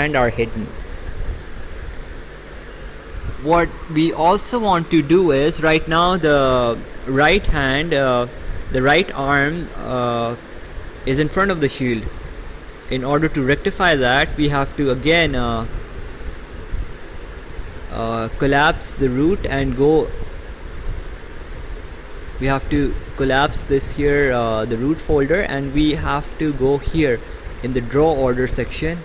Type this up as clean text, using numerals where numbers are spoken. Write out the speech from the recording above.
and are hidden. What we also want to do is, right now the right hand, the right arm is in front of the shield. In order to rectify that, we have to again collapse the root and go. We have to collapse this here, the root folder, and we have to go here in the draw order section